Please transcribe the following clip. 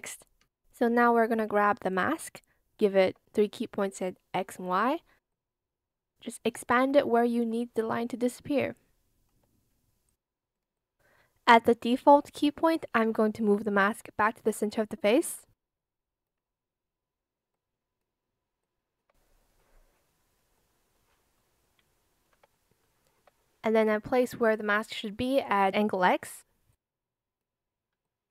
So now we're going to grab the mask, give it 3 key points at X and Y. Just expand it where you need the line to disappear. At the default key point, I'm going to move the mask back to the center of the face. And then I place where the mask should be at angle X.